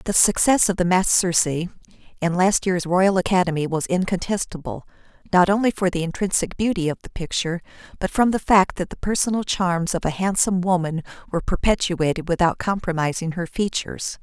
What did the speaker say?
The success of The Masked Circe in last year's Royal Academy was incontestable, not only for the intrinsic beauty of the picture, but from the fact that the personal charms of a handsome woman were perpetuated without compromising her features.